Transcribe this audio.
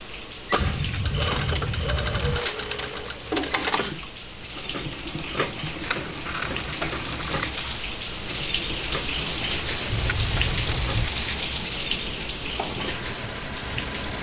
(no speech)